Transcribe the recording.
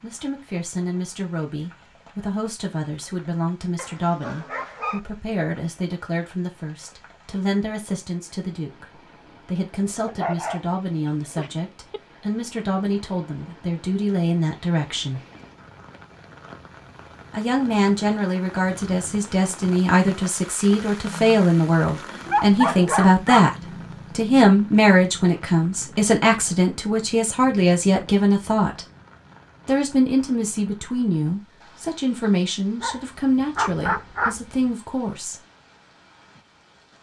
Mr. Macpherson and Mr. Roby, with a host of others who had belonged to Mr. Daubeny, were prepared, as they declared from the first, to lend their assistance to the Duke. They had consulted Mr. Daubeny on the subject, and Mr. Daubeny told them that their duty lay in that direction. A young man generally regards it as his destiny either to succeed or to fail in the world, and he thinks about that. To him, marriage, when it comes, is an accident to which he has hardly as yet given a thought. There has been intimacy between you. Such information should have come naturally, as a thing of course.